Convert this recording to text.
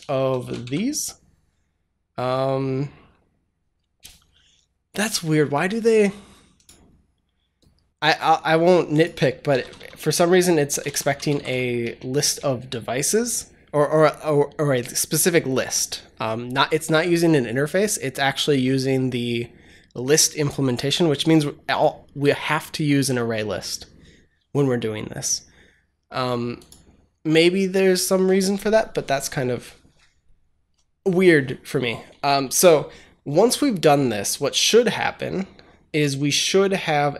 of these. That's weird. Why do they... I won't nitpick, but for some reason it's expecting a list of devices or a specific list. It's not using an interface. It's actually using the list implementation, which means we have to use an array list when we're doing this. Maybe there's some reason for that, but that's kind of weird for me. So once we've done this, what should happen is we should have